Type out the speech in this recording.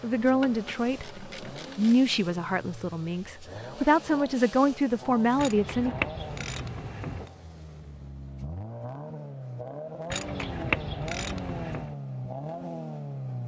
The girl in Detroit knew she was a heartless little minx, without so much as going through the formality of sending...